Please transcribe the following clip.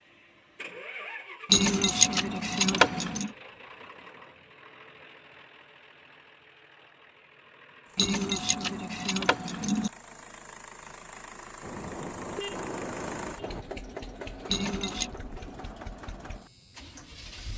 I'm not sure how to feel about it. I'm not sure how to feel about it. I'm not sure.